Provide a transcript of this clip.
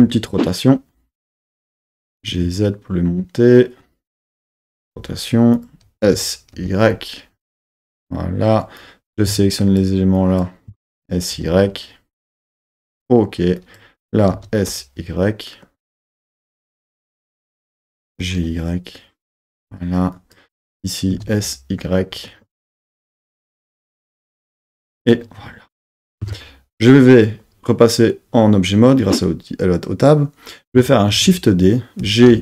Une petite rotation. GZ pour les monter. Rotation. SY. Voilà. Je sélectionne les éléments là. SY. OK. Là, SY. GY. Voilà. Ici, SY. Et voilà. Je vais repasser en objet mode grâce au tab. Je vais faire un Shift D, G,